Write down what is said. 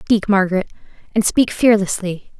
Speak, Margaret, and speak fearlessly.